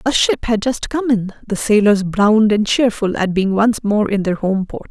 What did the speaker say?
A ship had just come in, the sailors browned and cheerful at being once more in their home port.